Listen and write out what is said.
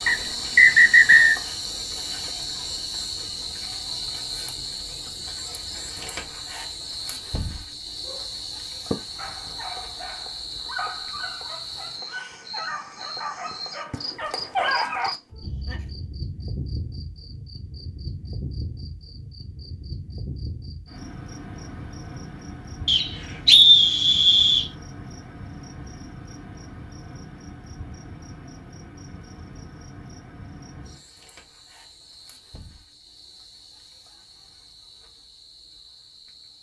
(no speech)